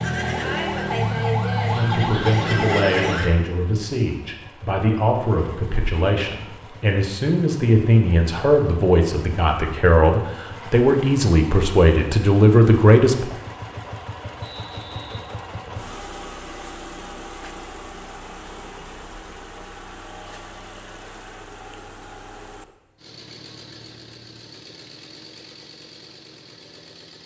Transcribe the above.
To prevent the delay and danger of a siege, by the offer of capitulation. And as soon as the Athenians heard the voice of the Gothic herald, they were easily persuaded to deliver the greatest